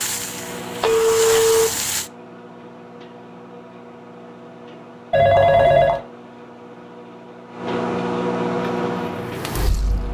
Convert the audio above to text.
(no speech)